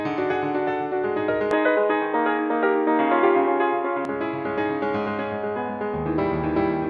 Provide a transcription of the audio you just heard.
(no speech)